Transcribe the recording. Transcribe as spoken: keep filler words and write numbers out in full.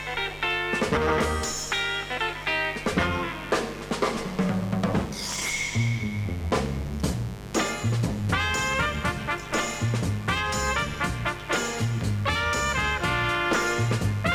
(no speech)